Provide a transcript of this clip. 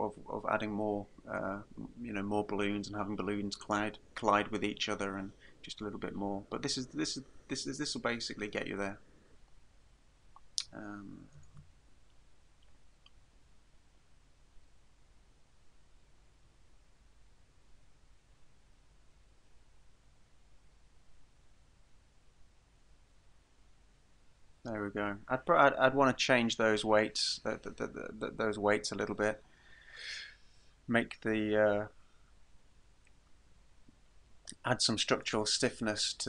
of adding more, more balloons and having balloons collide with each other and just a little bit more. But this will basically get you there. There we go. I'd want to change those weights, those weights a little bit. Make the add some structural stiffness